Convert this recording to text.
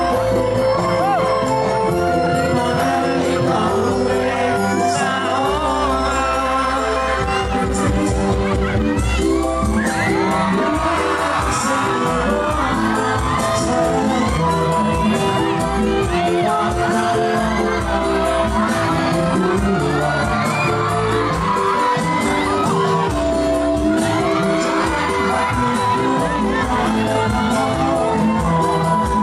(no speech)